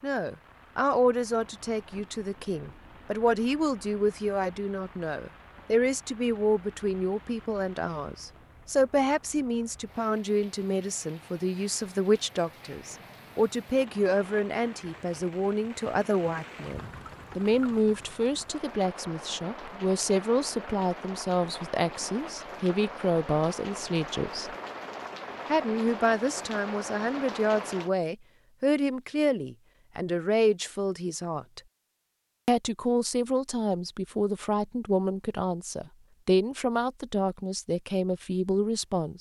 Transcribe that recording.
No, our orders are to take you to the king, but what he will do with you I do not know. There is to be war between your people and ours, so perhaps he means to pound you into medicine for the use of the witch doctors, or to peg you over an ant-heap as a warning to other white men." The men moved first to the blacksmith shop, where several supplied themselves with axes, heavy crowbars and sledges. Hadden, who by this time was 100 yards away, heard him clearly, and a rage filled his heart. He had to call several times before the frightened woman could answer. Then from out the darkness there came a feeble response.